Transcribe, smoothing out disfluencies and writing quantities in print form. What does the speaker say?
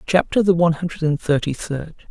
Chapter the 133rd.